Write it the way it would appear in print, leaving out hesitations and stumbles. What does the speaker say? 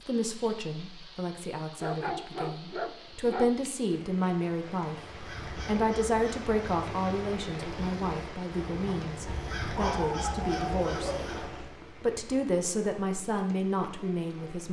The misfortune, Alexey Alexandrovitch began, to have been deceived in my married life, and I desired to break off all relations with my wife by legal means, that is, to be divorced. But to do this so that my son may not remain with his